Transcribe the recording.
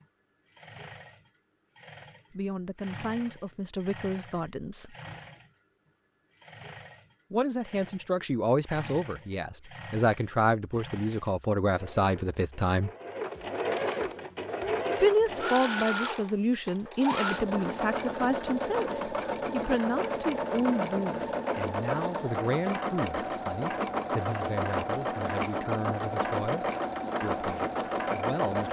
beyond the confines of Mr. Wicker's gardens. "What is that handsome structure you always pass over?" he asked, as I contrived to push the music hall photograph aside for the 5th time. Phineas Fogg by this resolution inevitably sacrificed himself. He pronounced his own doom. "And now for the grand coup, honey," said Mrs. Van Raffles when I had returned with the spoil. "Your pleasure." "Well, Mr.